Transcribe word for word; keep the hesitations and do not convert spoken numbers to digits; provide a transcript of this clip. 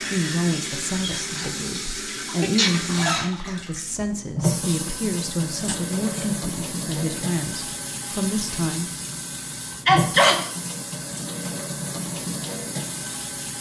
He is always the saddest of the group, and even from his unconscious senses he appears to have suffered more infinitely than his friends. From this time... Esther!